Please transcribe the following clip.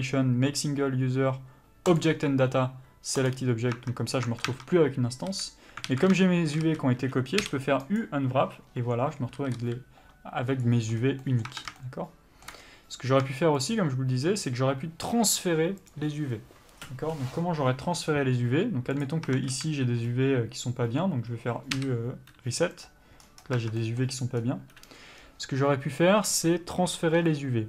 make single user object and data selected object, donc comme ça je me retrouve plus avec une instance. Et comme j'ai mes UV qui ont été copiés, je peux faire unwrap, et voilà, je me retrouve avec mes UV uniques. D'accord ? Ce que j'aurais pu faire aussi, comme je vous le disais, c'est que j'aurais pu transférer les UV. D'accord ? Donc comment j'aurais transféré les UV ? Donc admettons que ici j'ai des UV qui sont pas bien, donc je vais faire reset. Là j'ai des UV qui sont pas bien. Ce que j'aurais pu faire, c'est transférer les UV.